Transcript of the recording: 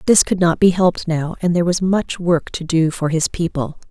This could not be helped now, and there was much work to do for his people.